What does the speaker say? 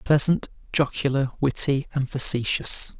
pleasant, jocular, witty, and facetious.